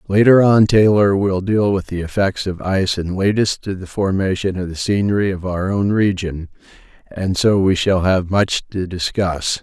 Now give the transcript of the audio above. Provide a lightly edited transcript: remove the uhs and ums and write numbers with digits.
Later on, Taylor will deal with the effects of ice and latest to the formation of the scenery of our own region, and so we shall have much to discuss.